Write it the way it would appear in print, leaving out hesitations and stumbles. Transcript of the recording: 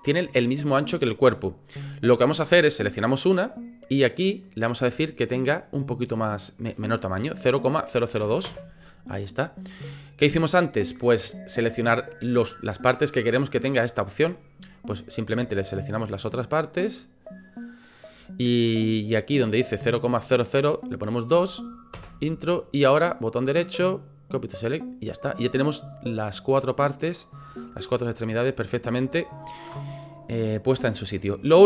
tienen el mismo ancho que el cuerpo. Lo que vamos a hacer es seleccionamos una y aquí le vamos a decir que tenga un poquito más menor tamaño, 0,002. Ahí está. ¿Qué hicimos antes? Pues seleccionar las partes que queremos que tenga esta opción. Pues simplemente le seleccionamos las otras partes. Y aquí donde dice 0,00 le ponemos 2, intro, y ahora botón derecho, copy to select, y ya está. Y ya tenemos las 4 partes, las 4 extremidades perfectamente puestas en su sitio.